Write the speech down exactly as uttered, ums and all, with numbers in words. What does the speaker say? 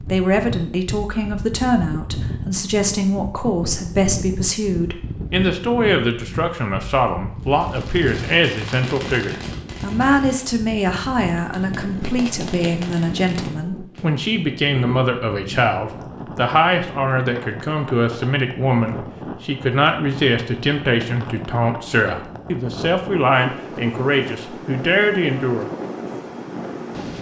They were evidently talking of the turnout, and suggesting what course had best be pursued. In the story of the destruction of Sodom, Lot appears as the central figure. A man is to me a higher and a completer being than a gentleman. When she became the mother of a child, the highest honor that could come to a Semitic woman, she could not resist the temptation to taunt Sarah, the self-reliant and courageous who dared to endure.